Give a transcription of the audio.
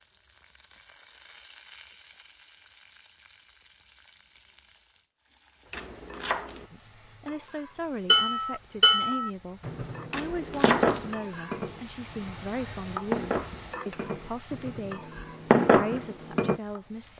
And is so thoroughly unaffected and amiable. I always wanted to know her, and she seems very fond of you. Is it possibly be? The praise of such a girl as Miss